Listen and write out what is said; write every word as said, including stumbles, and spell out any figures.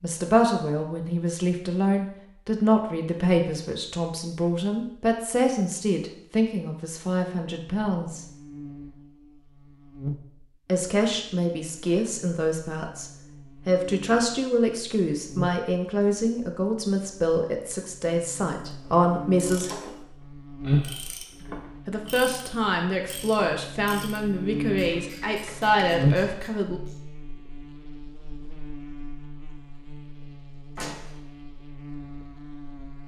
Mister Butterwell, when he was left alone, did not read the papers which Thompson brought him, but sat instead thinking of his five hundred pounds. As cash may be scarce in those parts, have to trust you will excuse my enclosing a goldsmith's bill at six days' sight on Messrs. For the first time, the explorers found among the Vicaries eight-sided, earth-covered.